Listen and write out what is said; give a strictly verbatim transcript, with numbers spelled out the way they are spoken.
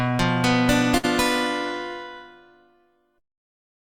(no speech)